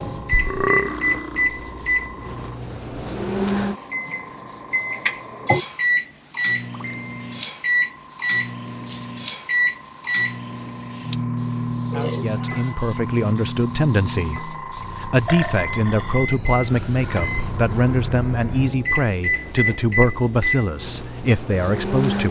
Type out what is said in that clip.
As yet imperfectly understood tendency, a defect in their protoplasmic makeup that renders them an easy prey to the tubercle bacillus if they are exposed to